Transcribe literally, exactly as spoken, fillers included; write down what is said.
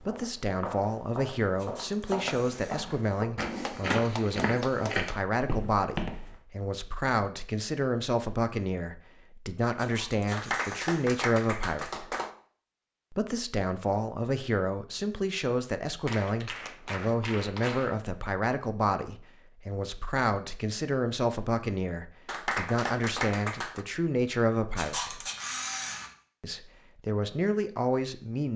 But this downfall of a hero simply shows that Esquemeling, although he was a member of the piratical body and was proud to consider himself a buccaneer, did not understand the true nature of a pirate. But this downfall of a hero simply shows that Esquemeling, although he was a member of the piratical body and was proud to consider himself a buccaneer, did not understand the true nature of a pirate. There was nearly always meanness